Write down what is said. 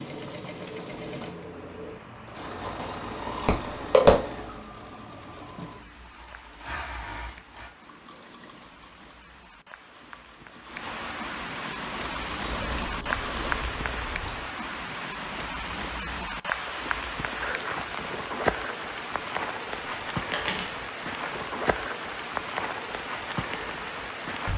(no speech)